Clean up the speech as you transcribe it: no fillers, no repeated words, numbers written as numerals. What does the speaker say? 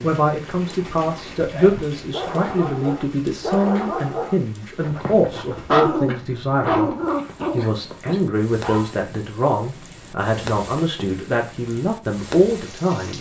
whereby it comes to pass that goodness is rightly believed to be the sum and hinge and cause of all things desirable. He was angry with those that did wrong. I had not understood that he loved them all the time.